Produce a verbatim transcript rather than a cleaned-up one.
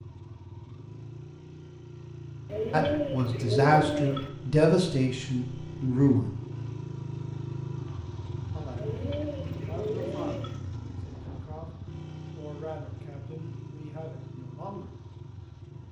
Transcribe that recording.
That was disaster, devastation, and ruin. Or rather, Captain, we have it no longer.